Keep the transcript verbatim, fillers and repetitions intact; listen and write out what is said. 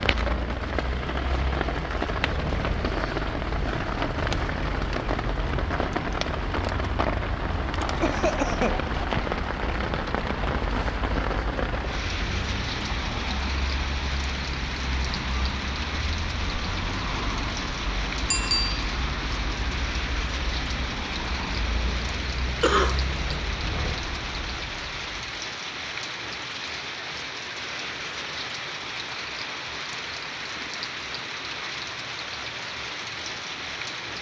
(no speech)